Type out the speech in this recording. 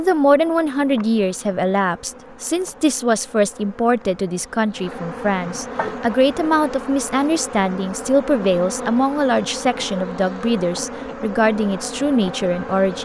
Although more than 100 years have elapsed since this was first imported to this country from France, a great amount of misunderstanding still prevails among a large section of dog breeders regarding its true nature and origin.